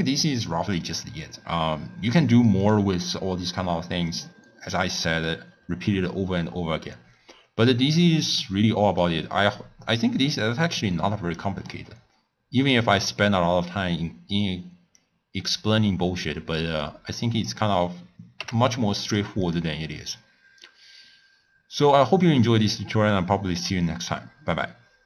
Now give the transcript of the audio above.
DC is roughly just it. You can do more with all these kind of things, as I said, repeated over and over again. But the DC is really all about it. I think this is actually not very complicated. Even if I spend a lot of time in explaining bullshit, but I think it's kind of much more straightforward than it is. So I hope you enjoyed this tutorial, and I'll probably see you next time. Bye bye.